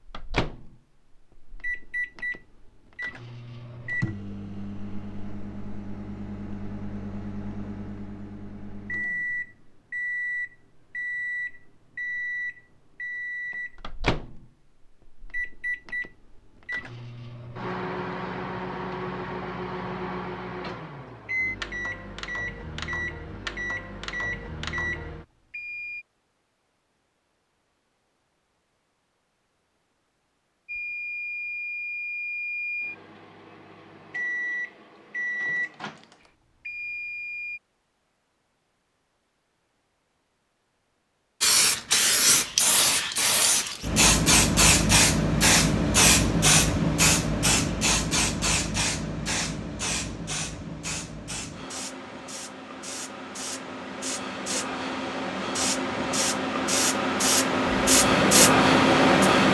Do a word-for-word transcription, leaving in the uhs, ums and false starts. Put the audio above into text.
(no speech)